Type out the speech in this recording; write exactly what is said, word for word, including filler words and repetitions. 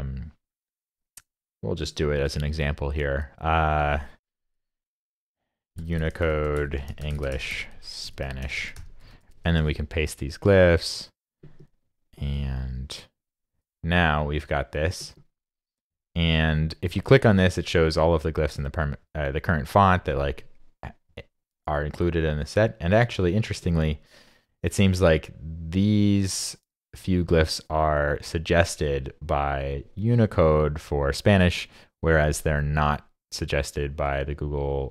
Um, we'll just do it as an example here. Uh, Unicode, English, Spanish. And then we can paste these glyphs. And now we've got this. And if you click on this, it shows all of the glyphs in the perm uh, the current font that like are included in the set. And actually, interestingly, it seems like these few glyphs are suggested by Unicode for Spanish, whereas they're not suggested by the Google